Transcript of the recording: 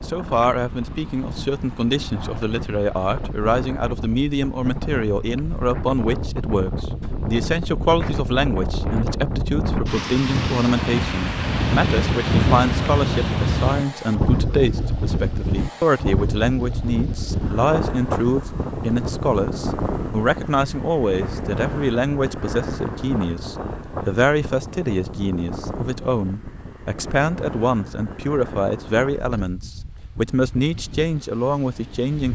So far I have been speaking of certain conditions of the literary art arising out of the medium or material in or upon which it works. The essential qualities of language and its aptitude for contingent ornamentation, matters which define scholarship as science and good taste, respectively. The authority which language needs lies in truth in its scholars, who, recognizing always that every language possesses a genius, a very fastidious genius, of its own, expand at once and purify its very elements, which must needs change along with the changing